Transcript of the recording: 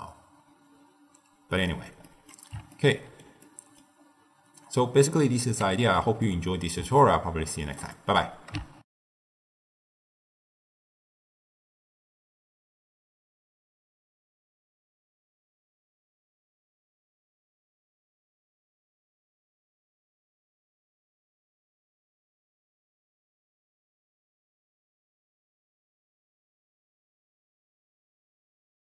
But anyway, okay. So basically this is the idea. I hope you enjoyed this tutorial. I'll probably see you next time. Bye-bye.